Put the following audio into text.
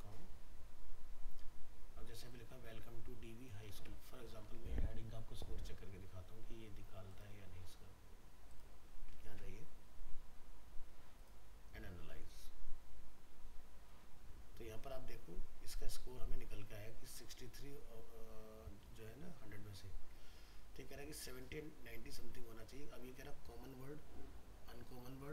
लिखा हूँ। अब जैसे भी लिखा welcome to DV high school, for example मैं हेडिंग का आपको स्कोर चेक करके दिखाता हूँ कि ये निकालता है या नहीं इसका। यहाँ जाइए एंड एनालाइज, तो यहाँ पर आप देखो इसका स्कोर हमें निकल के आया कि 63 जो है ना 100 में से, तो कह रहा है कि 70 90 समथिंग होना चाहिए। अब ये कह रहा है कॉमन वर्ड, अनकॉमन वर्ड